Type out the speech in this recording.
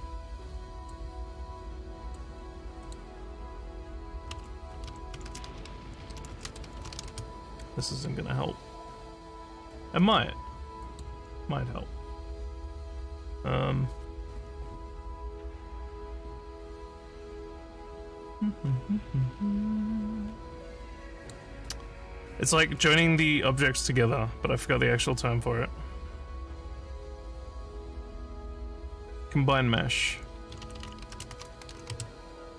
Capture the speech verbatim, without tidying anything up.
This isn't gonna help. It might. Might help. Um. It's like joining the objects together, but I forgot the actual term for it. Combine mesh.